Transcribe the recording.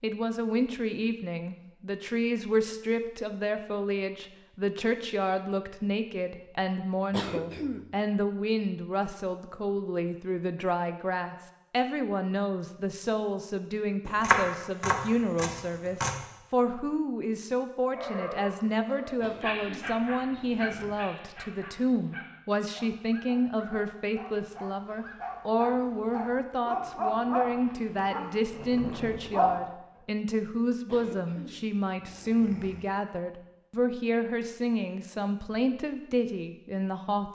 It was a wintry evening; the trees were stripped of their foliage, the churchyard looked naked and mournful, and the wind rustled coldly through the dry grass. Everyone knows the soul subduing pathos of the funeral service, for who is so fortunate as never to have followed someone he has loved to the tomb? Was she thinking of her faithless lover, or were her thoughts wandering to that distant churchyard, into whose bosom she might soon be gathered? Overhear her singing some plaintive ditty in the hawthorn